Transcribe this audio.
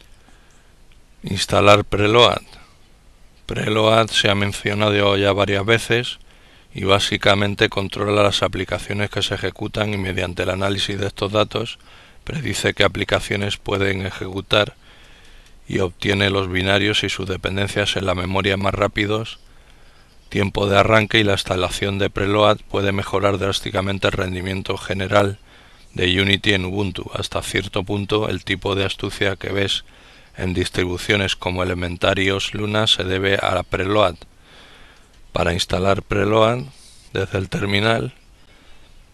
Instalar Preload. Preload se ha mencionado ya varias veces y básicamente controla las aplicaciones que se ejecutan y mediante el análisis de estos datos predice qué aplicaciones pueden ejecutar y obtiene los binarios y sus dependencias en la memoria más rápidos, tiempo de arranque, y la instalación de Preload puede mejorar drásticamente el rendimiento general de Unity en Ubuntu. Hasta cierto punto, el tipo de astucia que ves en distribuciones como Elementary o Luna se debe a la Preload. Para instalar Preload desde el terminal,